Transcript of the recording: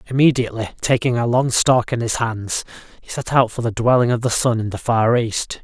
Immediately, taking a long stalk in his hands, he set out for the dwelling of the sun in the far east.